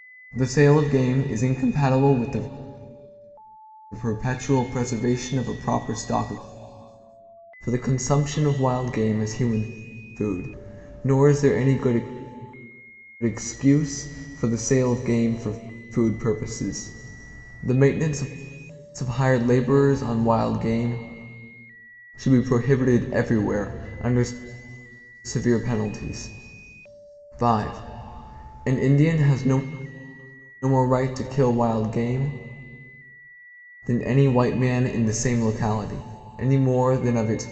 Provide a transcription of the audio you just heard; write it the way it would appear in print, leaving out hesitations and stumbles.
The sale of game is incompatible with the perpetual preservation of a proper stock of for the consumption of wild game as human food, nor is there any good excuse for the sale of game for food purposes. The maintenance of hired laborers on wild game should be prohibited everywhere under severe penalties. 5. An Indian has no more right to kill wild game than any white man in the same locality, any more than of its